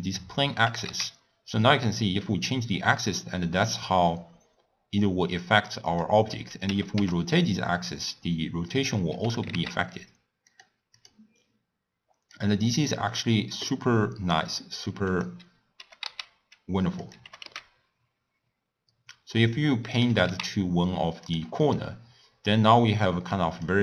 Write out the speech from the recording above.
this plane axis. So now you can see if we change the axis, and that's how it will affect our object. And if we rotate this axis, the rotation will also be affected. And this is actually super nice, super wonderful. So if you paint that to one of the corner, then now we have a kind of very